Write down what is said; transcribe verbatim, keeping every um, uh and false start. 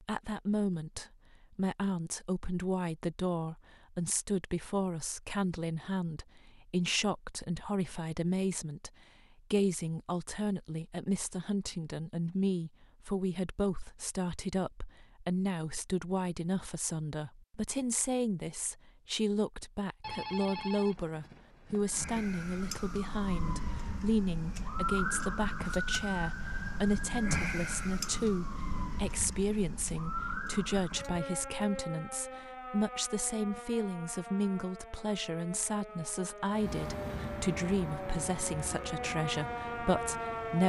At that moment, my aunt opened wide the door and stood before us, candle in hand, in shocked and horrified amazement, gazing alternately at Mister Huntingdon and me, for we had both started up, and now stood wide enough asunder. But in saying this, she looked back at Lord Loughborough, who was standing a little behind, leaning against the back of a chair, an attentive listener too, experiencing, to judge by his countenance, much the same feelings of mingled pleasure and sadness as I did, to dream of possessing such a treasure, but